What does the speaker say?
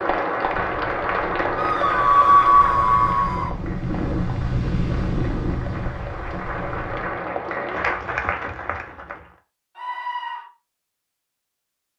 (no speech)